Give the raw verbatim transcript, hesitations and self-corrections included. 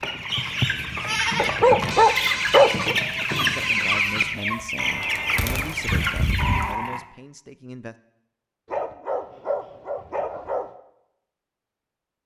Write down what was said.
Drive most men insane and elucidate them by the most painstaking invest.